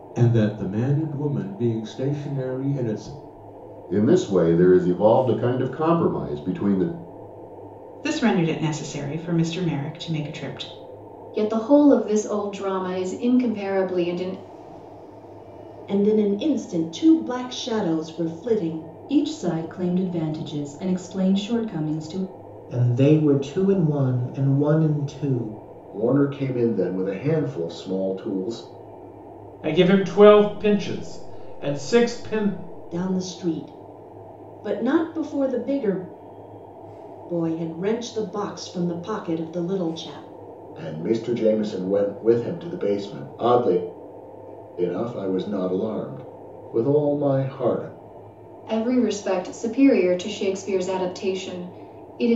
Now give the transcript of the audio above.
and that the man and woman being stationary in its... In this way, there has evolved a kind of compromise between the... This rendered it necessary for Mr. Merrick to make a trip. Yet the whole of this old drama is incomparably and in an instant 2 black shadows were flitting. Each side claimed advantages and explained shortcomings to... And they were 2 in 1 and 1 in 2. Warner came in then with a handful of small tools. I give him 12 pinches and 6 pin... Down the street. But not before the bigger boy had wrenched the box from the pocket of the little chap. And Mr. Jameson went with him to the basement. Oddly enough, I was not alarmed. With all my heart. Every respect superior to Shakespeare's adaptation,